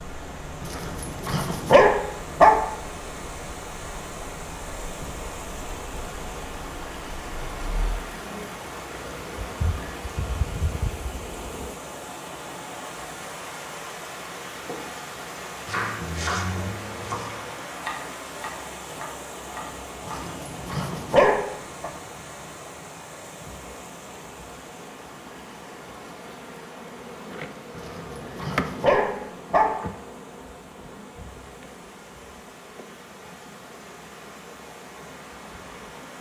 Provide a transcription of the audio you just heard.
(no speech)